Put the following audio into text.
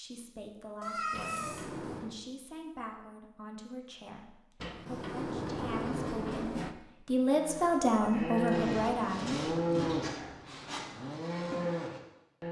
She spake the last words, and she sank backward onto her chair, her clenched hands open. The lids fell down over her bright eyes.